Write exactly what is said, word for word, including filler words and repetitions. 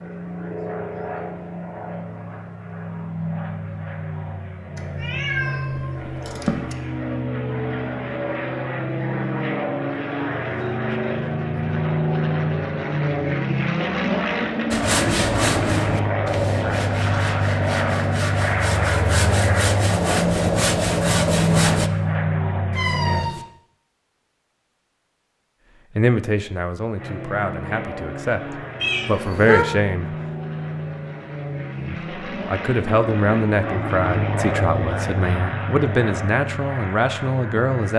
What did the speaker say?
An invitation I was only too proud and happy to accept, but for very shame. I could have held him round the neck and cried. "See, Trotwood," said my aunt, "would have been as natural and rational a girl as